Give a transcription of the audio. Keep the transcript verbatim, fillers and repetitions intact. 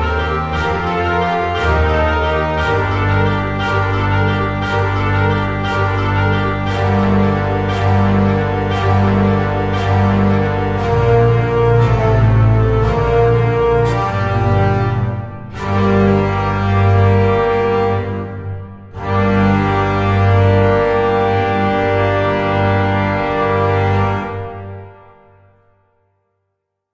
(no speech)